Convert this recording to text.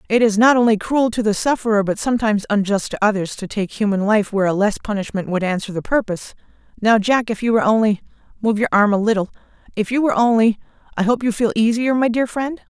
It is not only cruel to the sufferer but sometimes unjust to others to take human life where a less punishment would answer the purpose. Now, Jack, if you were only... Move your arm a little. If you were only... I hope you feel easier, my dear friend.